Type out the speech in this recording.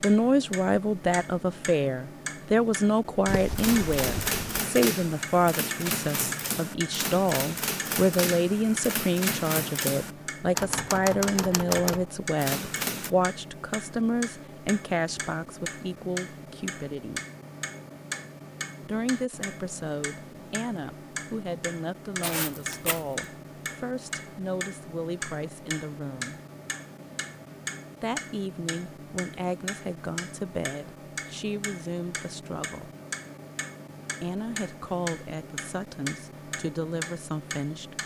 The noise rivaled that of a fair. There was no quiet anywhere, save in the farthest recess of each stall, where the lady in supreme charge of it, like a spider in the middle of its web, watched customers and cash box with equal cupidity. During this episode, Anna, who had been left alone in the stall, first noticed Willie Price in the room. That evening, when Agnes had gone to bed, she resumed the struggle. Anna had called at the Suttons to deliver some finished